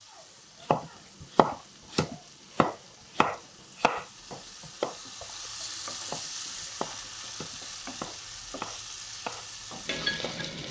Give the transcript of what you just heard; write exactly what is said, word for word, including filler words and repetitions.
(no speech)